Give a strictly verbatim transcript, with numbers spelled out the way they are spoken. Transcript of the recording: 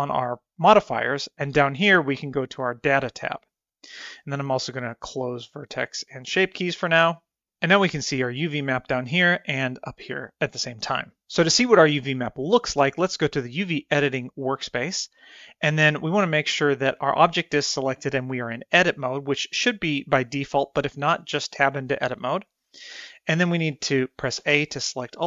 our modifiers, and down here we can go to our data tab. And then I'm also going to close vertex and shape keys for now. And now we can see our U V map down here and up here at the same time. So to see what our U V map looks like, let's go to the U V editing workspace. And then we want to make sure that our object is selected and we are in edit mode, which should be by default, but if not, just tab into edit mode. And then we need to press A to select all